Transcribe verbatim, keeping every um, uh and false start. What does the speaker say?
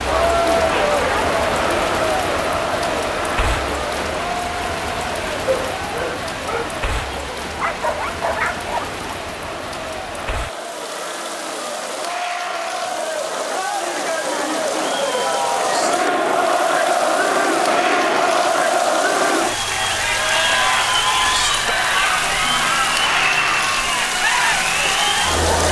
(no speech)